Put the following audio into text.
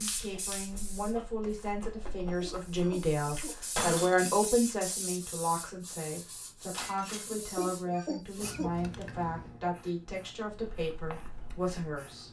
tapering, wonderfully sensitive fingers of Jimmie Dale that were an open sesame to locks and safe, subconsciously telegraphing to his mind the fact that the texture of the paper was hers.